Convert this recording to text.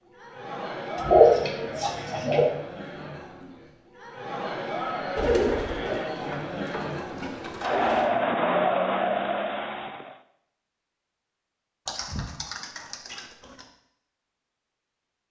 (no speech)